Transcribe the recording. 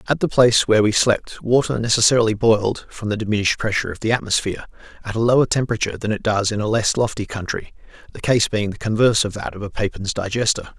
At the place where we slept, water necessarily boiled from the diminished pressure of the atmosphere at a lower temperature than it does in a less lofty country, the case being the converse of that of a Papin's digester.